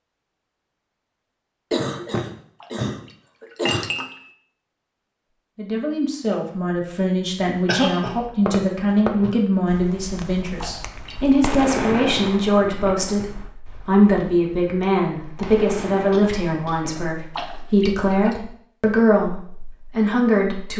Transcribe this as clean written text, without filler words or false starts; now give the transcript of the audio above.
The devil himself might have furnished that which now popped into the cunning, wicked mind of this adventuress. In his desperation, George boasted. "I'm going to be a big man, the biggest that ever lived here in Winesburg," he declared. A girl, and hungered to